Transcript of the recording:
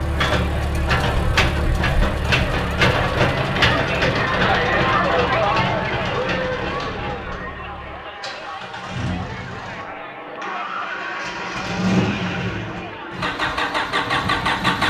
(no speech)